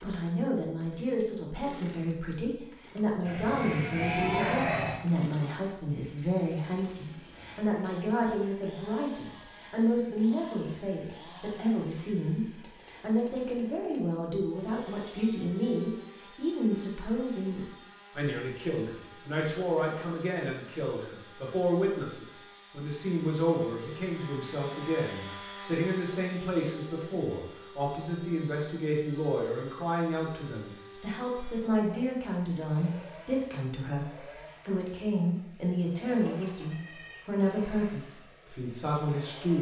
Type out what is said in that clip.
But I know that my dearest little pets are very pretty, and that my darling is very beautiful, and that my husband is very handsome, and that my guardian has the brightest and most benevolent face that ever was seen, and that they can very well do without much beauty in me, even supposing... I nearly killed him, and I swore I'd come again and kill him, before witnesses. When the scene was over, he came to himself again, sitting in the same place as before, opposite the investigating lawyer, and crying out to them. The help that my dear counted on did come to her, though it came in the eternal wisdom for another purpose. For he sat on his stool